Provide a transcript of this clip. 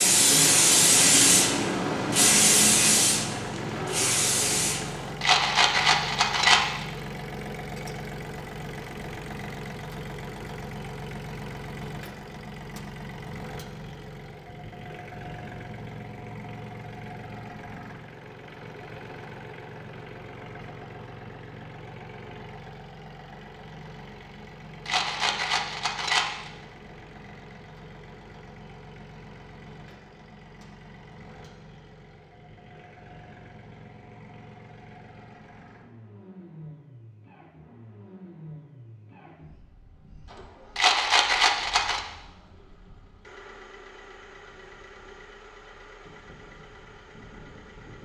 (no speech)